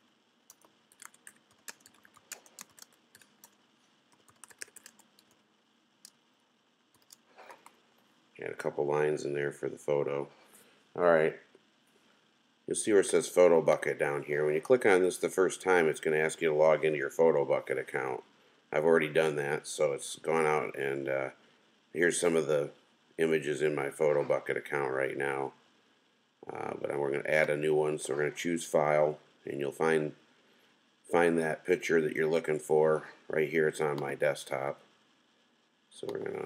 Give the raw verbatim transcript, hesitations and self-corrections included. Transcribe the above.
Add a couple lines in there for the photo. Alright, you'll see where it says Photo Bucket down here. When you click on this the first time, it's going to ask you to log into your Photo Bucket account. I've already done that, so it's gone out, and uh, here's some of the images in my Photo Bucket account right now. Uh, but we're going to add a new one, so we're going to choose File, and you'll find find that picture that you're looking for right here. It's on my desktop. So we're going to